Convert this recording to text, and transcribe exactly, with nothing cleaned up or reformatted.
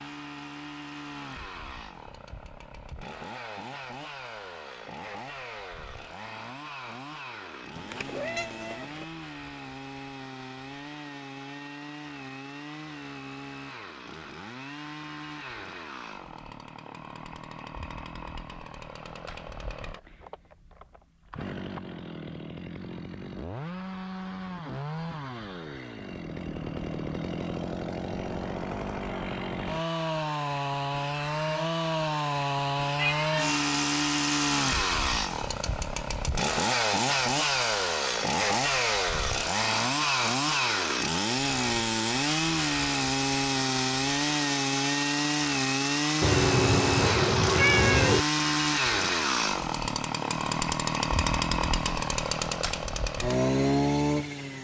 (no speech)